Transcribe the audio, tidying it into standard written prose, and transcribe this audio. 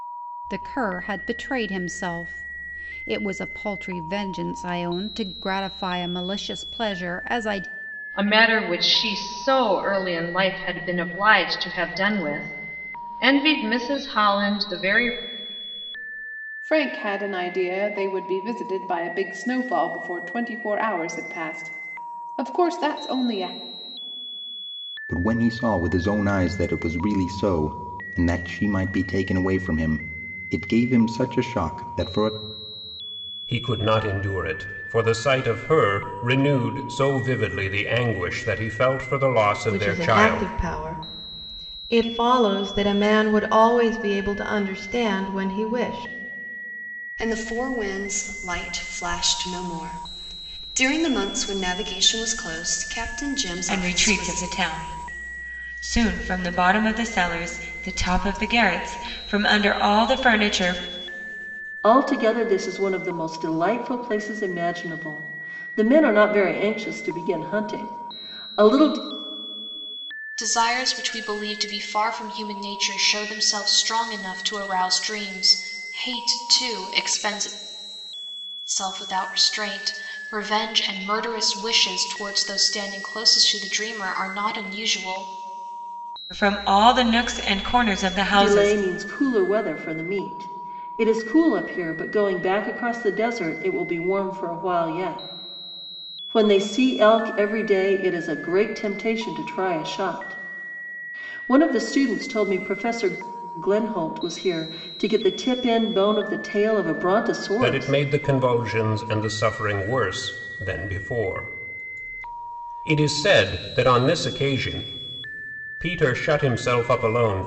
The Cur had betrayed himself. It was a paltry vengeance, I own, to gratify a malicious pleasure, as I did a matter which she so early in life had been obliged to have done with. Envied Mrs. Holland the very... Frank had an idea they would be visited by a big snowfall before 24 hours had passed. Of course, that's only a... But when he saw with his own eyes that it was really so, and that she might be taken away from him, it gave him such a shock that for a... He could not endure it, for the sight of her renewed so vividly the anguish that he felt for the loss of their child. Which is an active power. It follows that a man would always be able to understand when he wished. And the four winds' light flashed no more. During the months when navigation was closed, Captain Jim's and retreats of the town. Soon from the bottom of the cellars, the top of the garrets, from under all the furniture. Altogether, this is one of the most delightful places imaginable. The men are not very anxious to begin hunting. A little desires which we believe to be far from human nature show themselves strong enough to arouse dreams. Hate, too, expends itself without restraint. Revenge and murderous wishes towards those standing closest to the dreamer are not unusual. From all the nooks and corners of the houses. Delay means cooler weather for the meat. It is cool up here, but going back across the desert, it will be warm for a while yet. When they see elk every day, it is a great temptation to try a shot. One of the students told me Professor Glenholt was here to get the tip-end bone of the tail of a brontosaurus. That it made the convulsions and the suffering worse than before. It is said that on this occasion, Peter shut himself up alone